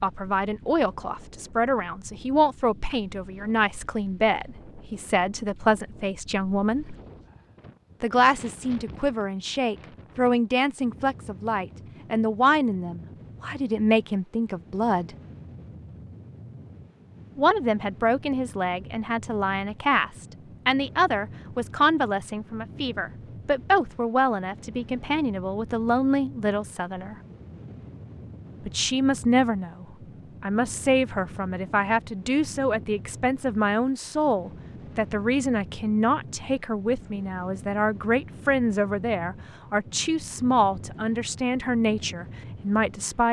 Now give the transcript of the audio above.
I'll provide an oilcloth to spread around so he won't throw paint over your nice clean bed," he said to the pleasant-faced young woman. The glasses seemed to quiver and shake, throwing dancing flecks of light, and the wine in them, why did it make him think of blood? One of them had broken his leg and had to lie in a cast, and the other was convalescing from a fever, but both were well enough to be companionable with the lonely little Southerner. "But she must never know. I must save her from it if I have to do so at the expense of my own soul, that the reason I cannot take her with me now is that our great friends over there are too small to understand her nature and might despise